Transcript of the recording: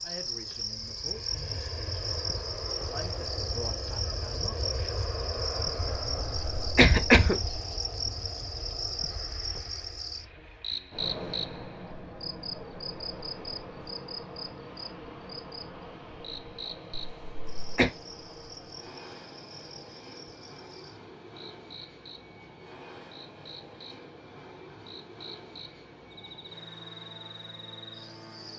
Everything in the book in this species. I get the right hand camera.